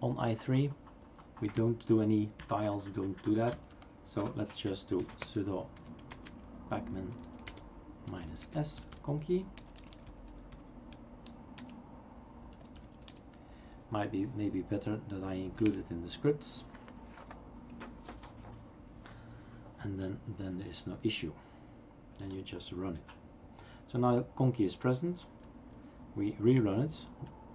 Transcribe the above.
on i3. We don't do any tiles, don't do that. So let's just do sudo pacman -s conky. Might be maybe better that I include it in the scripts, and then there is no issue. Then you just run it. So now conky is present. We rerun it.